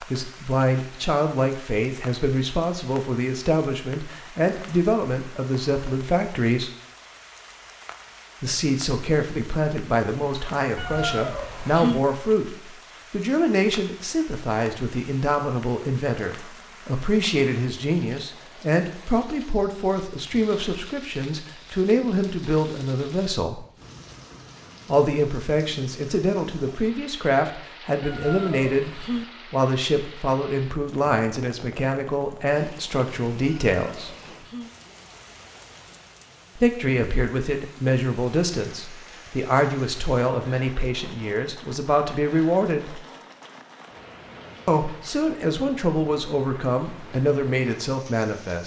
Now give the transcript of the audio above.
His blind, childlike faith has been responsible for the establishment and development of the Zeppelin factories. The seed so carefully planted by the Most High of Prussia now bore fruit. The German nation sympathized with the indomitable inventor, appreciated his genius, and promptly poured forth a stream of subscriptions to enable him to build another vessel. All the imperfections incidental to the previous craft had been eliminated, while the ship followed improved lines in its mechanical and structural details. Victory appeared within measurable distance. The arduous toil of many patient years was about to be rewarded. Soon as one trouble was overcome, another made itself manifest.